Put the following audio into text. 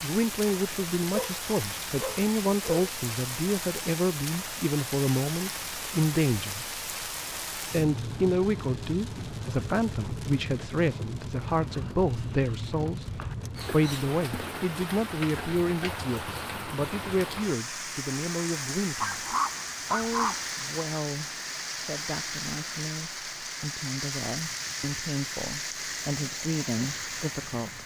Gwynplaine would have been much astonished had anyone told him that deer had ever been, even for a moment, in danger. And in a week or two, the phantom, which had threatened the hearts of both their souls, faded away. It did not reappear in the theater, but it reappeared to the memory of Gwynplaine. "Oh, well," said Dr. Martineau, and turned away, and painful, and his breathing difficult.